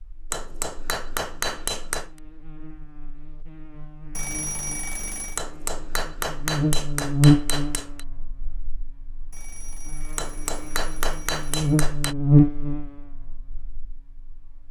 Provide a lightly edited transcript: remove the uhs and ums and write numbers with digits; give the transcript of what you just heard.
(no speech)